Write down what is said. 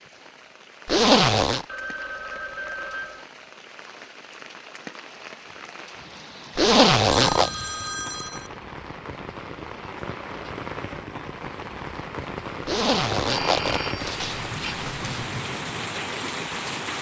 (no speech)